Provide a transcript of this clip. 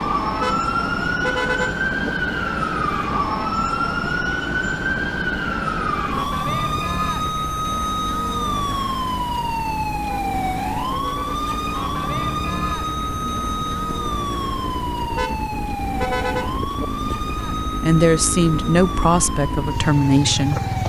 And there seemed no prospect of a termination.